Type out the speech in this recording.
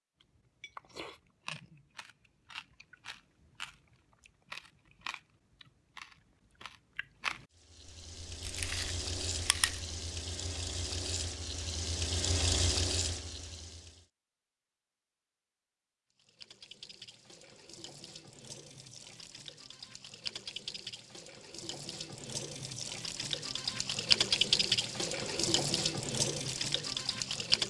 (no speech)